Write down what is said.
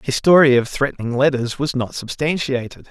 His story of threatening letters was not substantiated.